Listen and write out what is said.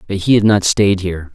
But he had not stayed here.